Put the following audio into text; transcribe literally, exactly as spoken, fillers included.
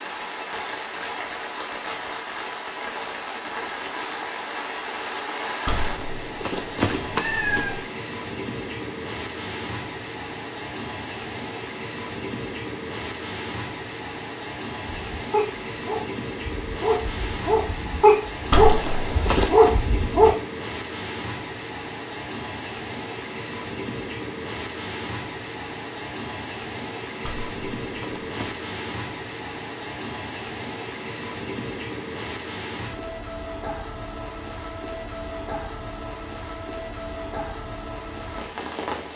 (no speech)